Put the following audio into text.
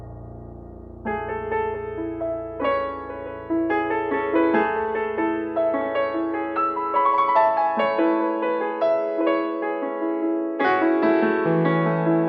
(no speech)